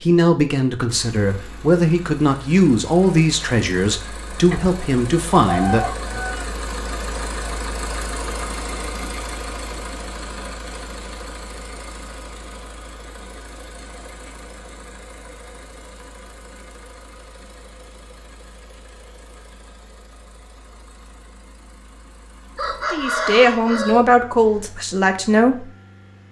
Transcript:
he now began to consider whether he could not use all these treasures to help him to find These stay-at-homes know about colds. I should like to know.